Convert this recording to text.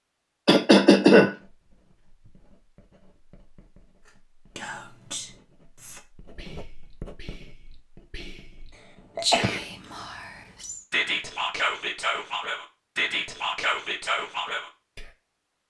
Goat. J Mars. Did it Marco Vito Haro? Did it Marco Vito Haro?